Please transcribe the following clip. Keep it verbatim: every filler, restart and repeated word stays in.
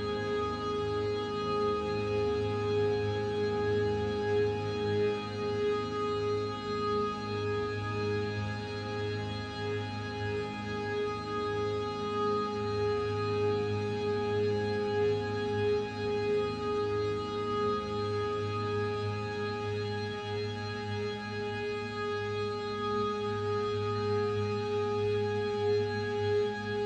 (no speech)